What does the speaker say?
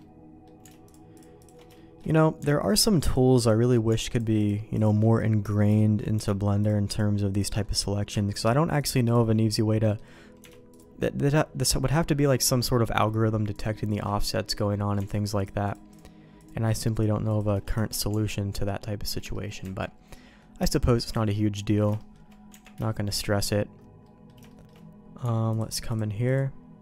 You know, there are some tools I really wish could be, you know, more ingrained into Blender in terms of these type of selections, because I don't actually know of an easy way to, this would have to be like some sort of algorithm detecting the offsets going on and things like that. And I simply don't know of a current solution to that type of situation, but I suppose it's not a huge deal. Not going to stress it. Let's come in here.